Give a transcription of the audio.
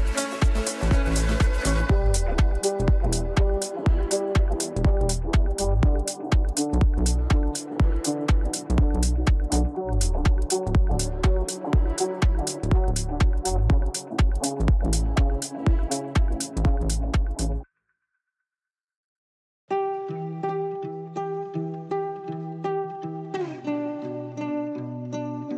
(no speech)